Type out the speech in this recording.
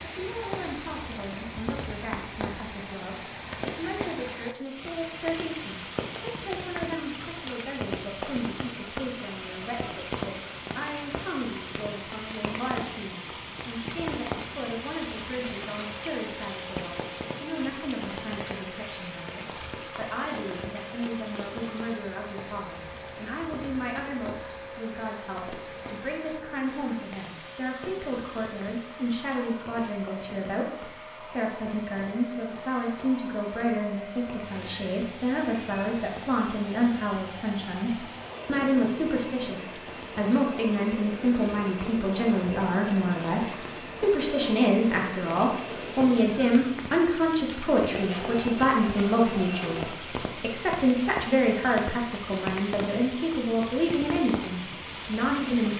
You know what I'm talking about? Look, your desk, my precious love. Many of the church may say it's tradition. It's like one of them secular burials with a flimsy piece of paper under your vest that says, I am Congi, from the Marshfield, and stands at the foot of one of the bridges on the Surrey side of the water. I know nothing of the scientific fiction about it, but I believe that Henry Dunbar was the murderer of your father, and I will do my uttermost, with God's help, to bring this crime home to him. There are quaint old courtyards and shadowy quadrangles hereabouts. There are pleasant gardens, where the flowers seem to grow brighter in the sanctified shade than other flowers that flaunt in the unhallowed sunshine. Madam was superstitious, as most ignorant and simple-minded people generally are, more or less. Superstition is, after all, only a dim, unconscious poetry which is latent in most natures, except in such very hard practical minds as are incapable of believing in anything, not even in